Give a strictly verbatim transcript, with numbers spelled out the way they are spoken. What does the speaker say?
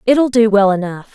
It'll do well enough.